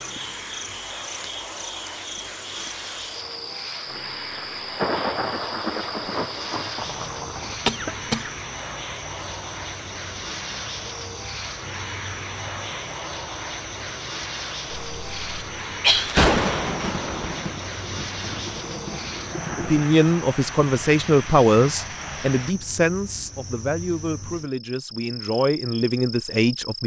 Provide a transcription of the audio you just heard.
Opinion of his conversational powers and a deep sense of the valuable privileges we enjoy in living in this age of